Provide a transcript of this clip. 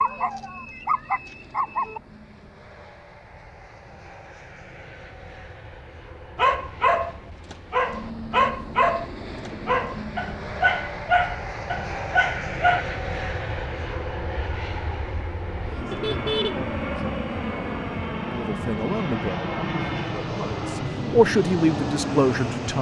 Or should he leave the disclosure to time?